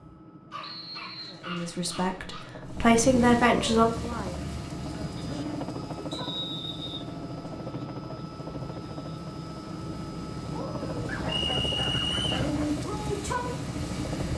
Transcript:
in this respect, placing their ventures offline.